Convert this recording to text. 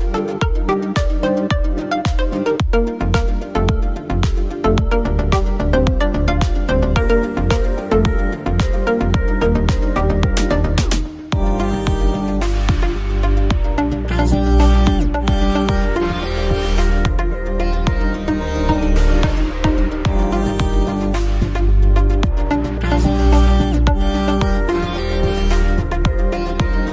(no speech)